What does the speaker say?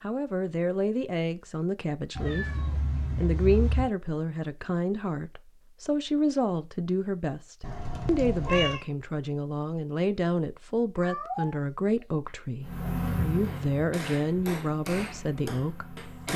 However, there lay the eggs on the cabbage leaf, and the green caterpillar had a kind heart, so she resolved to do her best. One day the bear came trudging along and lay down at full breadth under a great oak tree. "Are you there again, you robber?" said the oak.